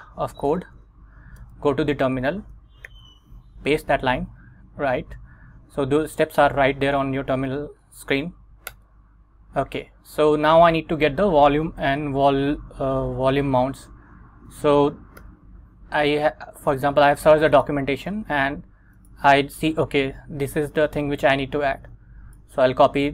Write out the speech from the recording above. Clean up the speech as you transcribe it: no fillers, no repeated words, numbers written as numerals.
of code, go to the terminal, paste that line, right? So those steps are right there on your terminal screen. Okay, so now I need to get the volume and volume mounts. So for example, I have searched the documentation and I see, okay, this is the thing which I need to add. So I'll copy